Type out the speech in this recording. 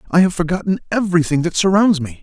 I have forgotten everything that surrounds me.